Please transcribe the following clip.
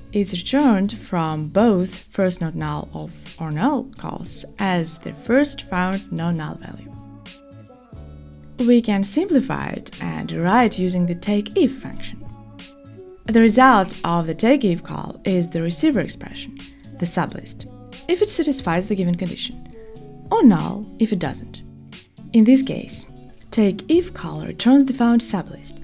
is returned from both first not null of or null calls as the first found non-null value. We can simplify it and rewrite using the takeIf function. The result of the takeIf call is the receiver expression, the sublist, if it satisfies the given condition, or null if it doesn't. In this case, takeIf call returns the found sublist,